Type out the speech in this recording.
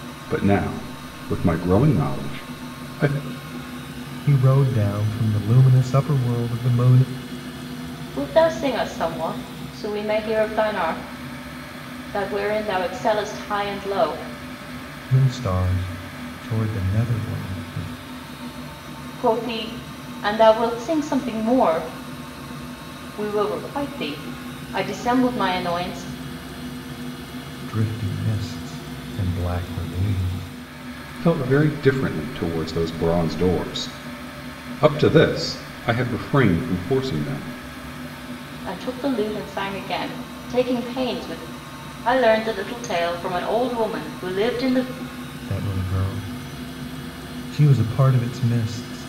But now, with my growing knowledge, He rode down from the luminous upper world of the moon. Wilt thou sing us somewhat, so we may hear of thine art, that wherein thou excellest high and low? Moon stars toward the nether world. Quoth he, and thou wilt sing something more? We will requite thee. I dissembled my annoyance. Drifting mists and black ravines felt very differently towards those bronze doors. Up to this, I had refrained from forcing them. I took the lute and sang again, taking pains with it. I learned the little tale from an old woman who lived in the... That little girl. She was a part of its mists,